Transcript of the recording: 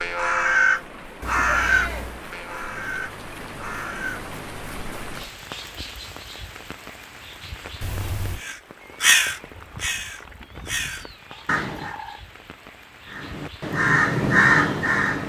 (no speech)